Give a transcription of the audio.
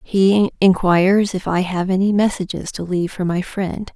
He inquires if I have any messages to leave for my friend.